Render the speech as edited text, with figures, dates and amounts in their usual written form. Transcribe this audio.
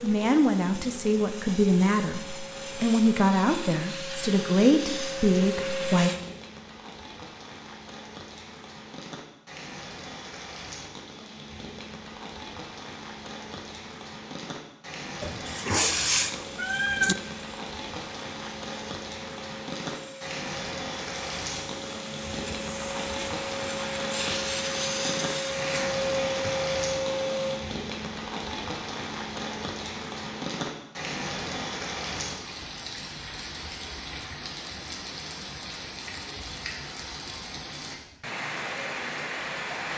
The man went out to see what could be the matter, and when he got out there stood a great big white